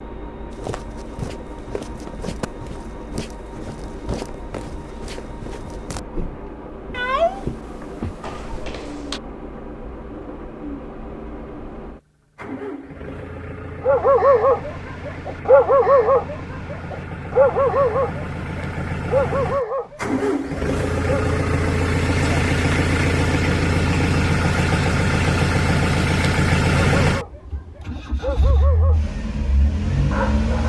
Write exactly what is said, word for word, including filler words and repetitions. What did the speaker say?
(no speech)